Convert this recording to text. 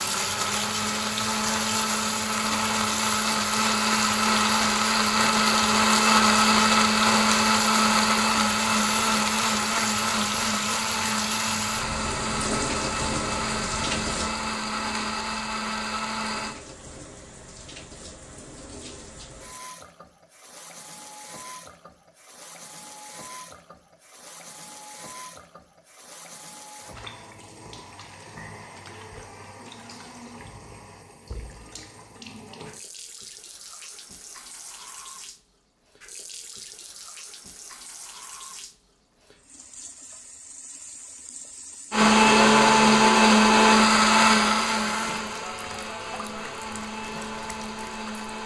(no speech)